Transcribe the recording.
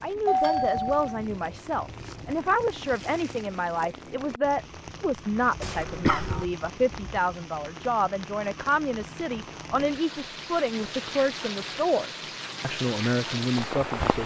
I knew Benda as well as I knew myself, and if I was sure of anything in my life, it was that I was not the type of man to leave a $50,000 job and join a communist city on an equal footing with the clerks in the stores. National American Women's Suffrage Association.